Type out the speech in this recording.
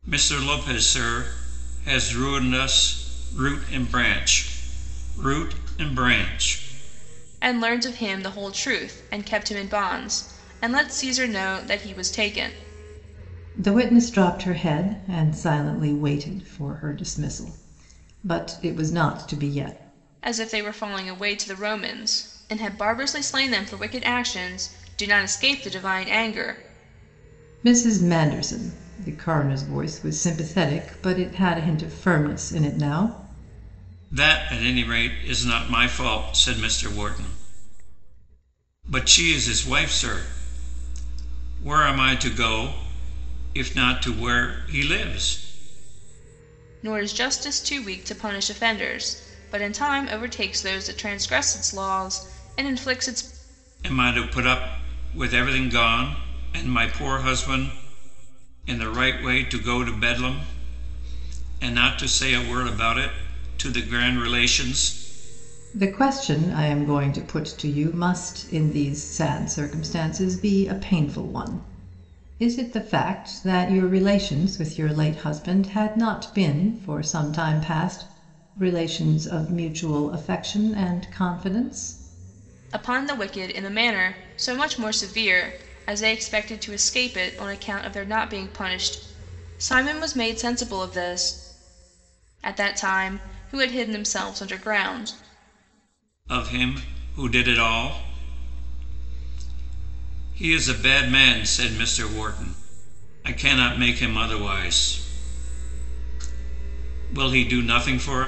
Mr. Lopez, sir, has ruined us root and branch. Root and branch. And learned of him the whole truth, and kept him in bonds, and let Caesar know that he was taken. The witness dropped her head and silently waited for her dismissal. But it was not to be yet. As if they were falling away to the Romans, and had barbarously slain them for wicked actions, do not escape the divine anger. Mrs. Manderson. The coroner's voice was sympathetic, but it had a hint of firmness in it now. That, at any rate, is not my fault, said Mr. Wharton. But she is his wife, sir. Where am I to go, if not to where he lives? Nor is justice too weak to punish offenders, but in time overtakes those that transgress its laws, and inflicts its... Am I to put up with everything gone, and my poor husband in the right way to go to Bedlam, and not to say a word about it to the grand relations? The question I am going to put to you must, in these sad circumstances, be a painful one. Is it the fact that your relations with your late husband had not been, for some time past, relations of mutual affection and confidence? Upon the wicked in a manner so much more severe, as they expected to escape it on account of their not being punished. Simon was made sensible of this, at that time, who had hidden themselves under ground. Of him who did it all? He is a bad man, said Mr. Wharton. I cannot make him otherwise. Will he do nothing for